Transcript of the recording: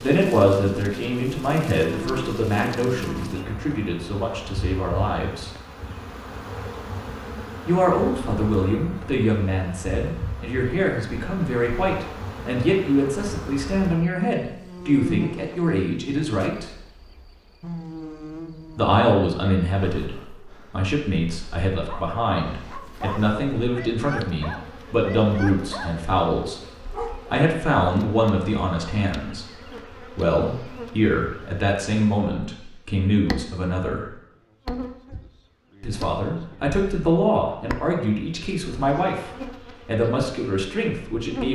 Then it was that there came into my head the first of the mad notions that contributed so much to save our lives. "You are old, Father William," the young man said, "and your hair has become very white, and yet you incessantly stand on your head. Do you think, at your age, it is right?" The isle was uninhabited. My shipmates I had left behind, and nothing lived in front of me but dumb brutes and fowls. I had found one of the honest hands. Well, here, at that same moment, came news of another. His father, I took to the law and argued each case with my wife, and the muscular strength which it gave